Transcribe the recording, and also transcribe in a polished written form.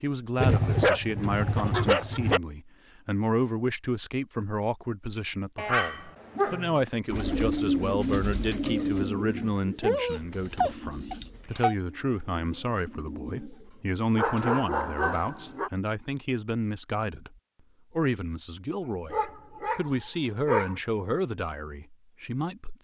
He was glad of this, as she admired Conniston exceedingly, and moreover wished to escape from her awkward position at the Hall. But now I think it was just as well Bernard did keep to his original intention and go to the front. To tell you the truth, I am sorry for the boy. He is only 21, or thereabouts, and I think he has been misguided. Or even Mrs. Gilroy. Could we see her and show her the diary, she might put